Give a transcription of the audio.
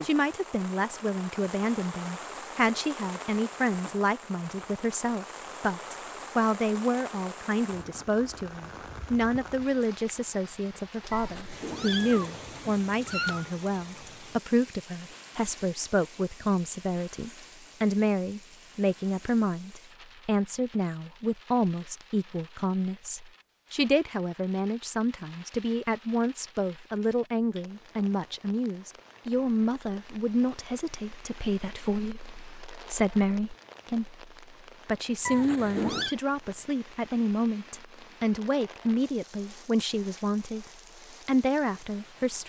She might have been less willing to abandon them had she had any friends like-minded with herself; but, while they were all kindly disposed to her, none of the religious associates of her father, who knew, or might have known her well, approved of her. Hesper spoke with calm severity, and Mary, making up her mind, answered now with almost equal calmness. She did, however, manage sometimes to be at once both a little angry and much amused. "Your mother would not hesitate to pay that for you," said Mary, but she soon learned to drop asleep at any moment, and wake immediately when she was wanted, and thereafter her strength